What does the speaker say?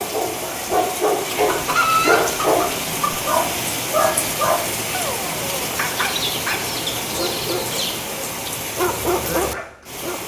(no speech)